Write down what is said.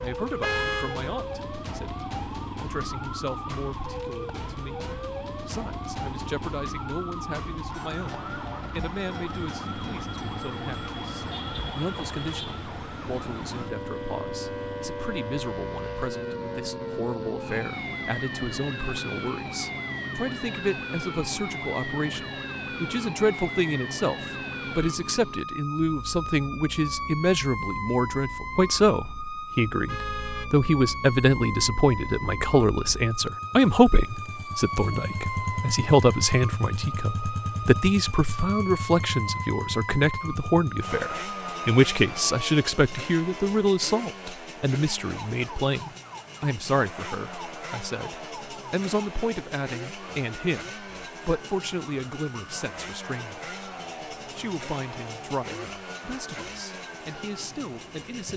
"I have heard about you from my aunt," said he, addressing himself more particularly to me. "Besides, I was jeopardizing no one's happiness but my own, and a man may do as he pleases with his own happiness." "My uncle's condition," Walter resumed after a pause, "is a pretty miserable one at present, with this horrible affair, added to his own personal worries. Try to think of it as of a surgical operation, which is a dreadful thing in itself, but is accepted in lieu of something which is immeasurably more dreadful." "Quite so," he agreed, though he was evidently disappointed at my colorless answer. "I am hoping," said Thorndyke, as he held up his hand for my teacup, "that these profound reflections of yours are connected with the Hornby affair, in which case I should expect to hear that the riddle is solved, and the mystery made plain." "I am sorry for her," I said, and was on the point of adding, "and him," but fortunately a glimmer of sense restrained me. "She will find him dry enough, the best of us, and he is still an innocent